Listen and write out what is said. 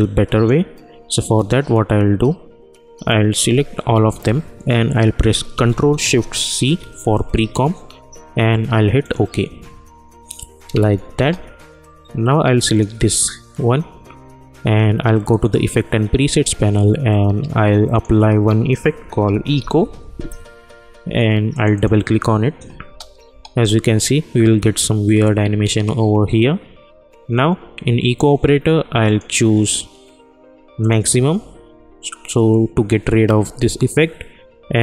better way. So for that, what I will do, I'll select all of them and I'll press Ctrl+Shift+C for pre-comp and I'll hit OK. Like that. Now I'll select this one and I'll go to the effect and presets panel and I'll apply one effect called Echo and I'll double click on it. As you can see, we will get some weird animation over here. Now in Echo operator, I'll choose maximum so to get rid of this effect,